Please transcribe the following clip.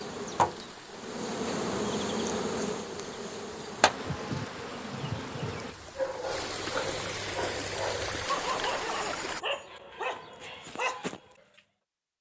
(no speech)